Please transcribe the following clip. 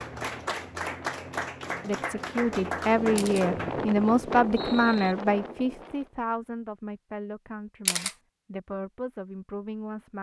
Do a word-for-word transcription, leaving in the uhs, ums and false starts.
executed every year in the most public manner by fifty thousand of my fellow countrymen. The purpose of improving one's